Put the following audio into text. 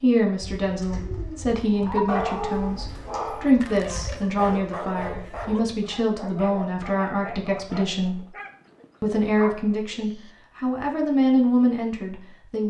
"Here, Mr. Denzil," said he in good-natured tones. "Drink this, and draw near the fire. You must be chilled to the bone after our Arctic expedition." With an air of conviction, however the man and woman entered, they